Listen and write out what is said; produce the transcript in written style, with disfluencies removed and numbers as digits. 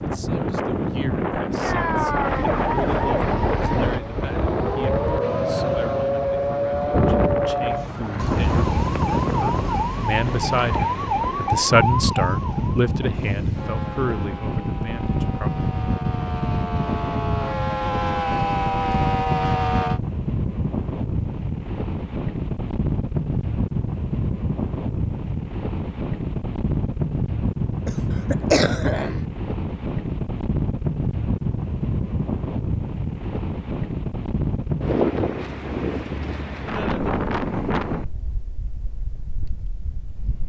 Since the year 96, I really love Larry the Bat. He embodies ironically forever Chang Fu's anger. The man beside him, at the sudden start, lifted a hand and felt hurriedly over the bandage across.